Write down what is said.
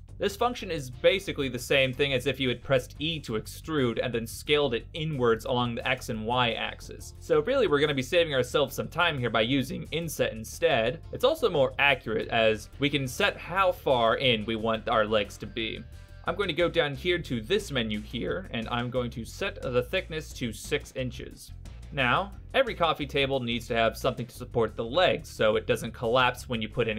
This function is basically the same thing as if you had pressed E to extrude and then scaled it inwards along the X and Y axis. So really we're going to be saving ourselves some time here by using inset instead. It's also more accurate as we can set how far in we want our legs to be. I'm going to go down here to this menu here, and I'm going to set the thickness to 6 inches. Now, every coffee table needs to have something to support the legs so it doesn't collapse when you put any